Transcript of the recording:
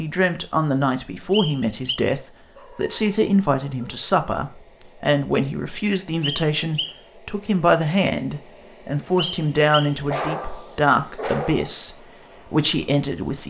He dreamt on the night before he met his death that Caesar invited him to supper, and when he refused the invitation, took him by the hand and forced him down into a deep, dark abyss, which he entered with the